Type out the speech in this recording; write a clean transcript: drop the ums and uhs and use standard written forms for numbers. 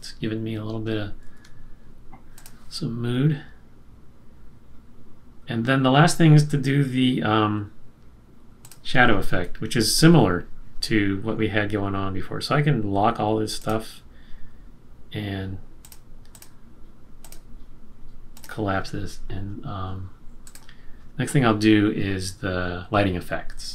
It's giving me a little bit of some mood. And then the last thing is to do the shadow effect, which is similar to what we had going on before. So I can lock all this stuff and collapse this. And next thing I'll do is the lighting effects.